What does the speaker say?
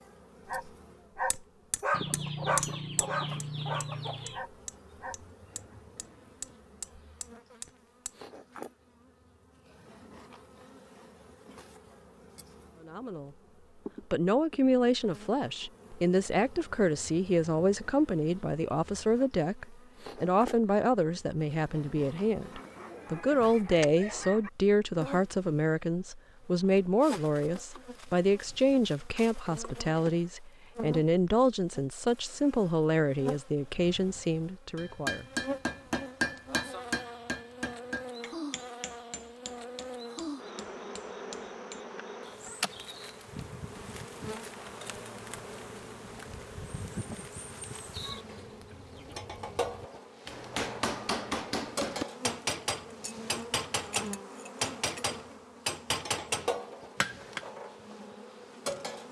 Phenomenal, but no accumulation of flesh. In this act of courtesy, he is always accompanied by the officer of the deck, and often by others that may happen to be at hand. The good old day, so dear to the hearts of Americans, was made more glorious by the exchange of camp hospitalities and an indulgence in such simple hilarity as the occasion seemed to require.